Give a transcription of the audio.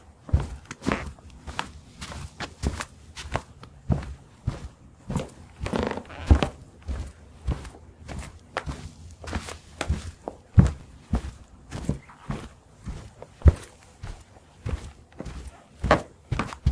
(no speech)